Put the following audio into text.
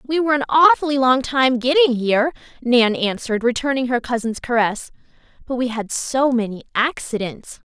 "We were an awfully long time getting here," Nan answered, returning her cousin's caress. "But we had so many accidents."